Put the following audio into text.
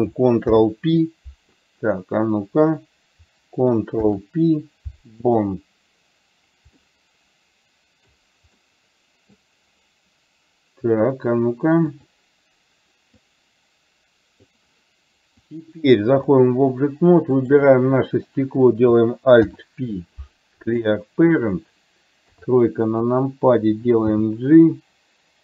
Ctrl-P. Так, а ну-ка. Ctrl-P. Бон. Так, а ну-ка. Теперь заходим в Object Mode, выбираем наше стекло, делаем Alt-P, Clear Parent. Тройка на нампаде, делаем G.